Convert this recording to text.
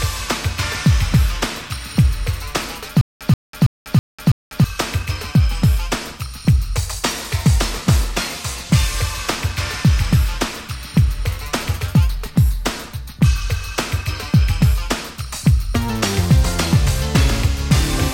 (no speech)